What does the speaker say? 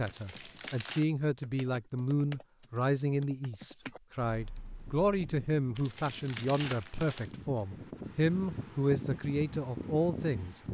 at her, and seeing her to be like the moon rising in the east, cried, "Glory to him who fashioned yonder perfect form, him who is the creator of all things,